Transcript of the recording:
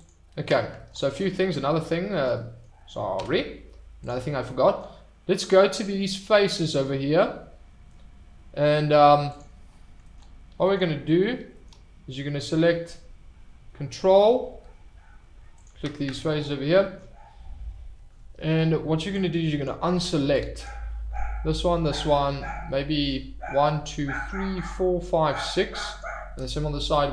Okay, so a few things. Another thing I forgot. Let's go to these faces over here. And what we're going to do is you're going to select Control, click these faces over here. And what you're going to do is you're going to unselect this one, maybe 1, 2, 3, 4, 5, 6. And the same on the side.